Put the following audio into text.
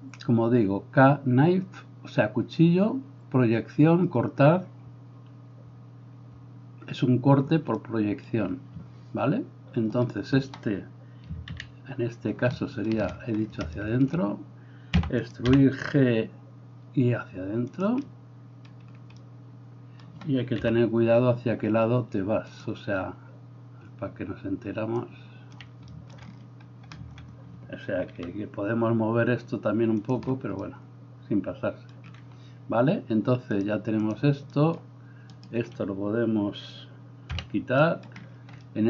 como digo, K-knife, o sea, cuchillo, proyección, cortar, es un corte por proyección, ¿vale? Entonces en este caso sería, he dicho hacia adentro, extruir G y hacia adentro, y hay que tener cuidado hacia qué lado te vas, o sea, para que nos enteramos. O sea que podemos mover esto también un poco, pero bueno, sin pasarse. ¿Vale? Entonces ya tenemos esto. Esto lo podemos quitar.